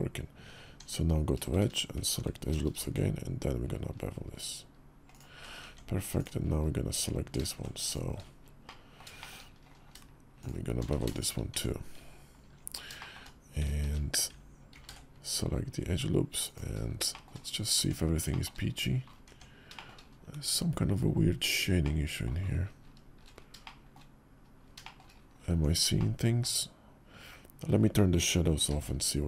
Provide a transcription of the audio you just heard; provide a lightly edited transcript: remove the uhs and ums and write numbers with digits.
working. So now go to edge and select edge loops again, and then we're gonna bevel this. Perfect. And now we're gonna select this one, so we're gonna bevel this one too, and select the edge loops, and let's just see if everything is peachy. There's some kind of a weird shading issue in here. Am I seeing things? Let me turn the shadows off and see